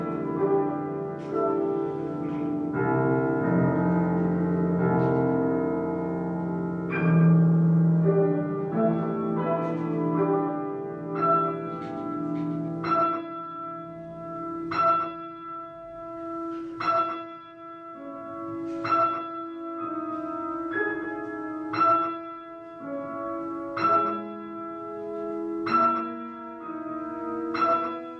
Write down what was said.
(no speech)